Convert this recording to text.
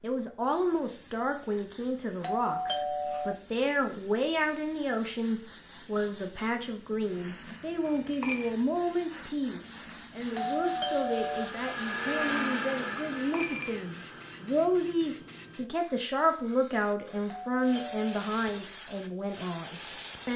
It was almost dark when you came to the rocks, but there, way out in the ocean, was the patch of green. They won't give you a moment's peace, and the worst of it is that you can't even get a good look at them. Rosie, he kept a sharp lookout in front and behind and went on.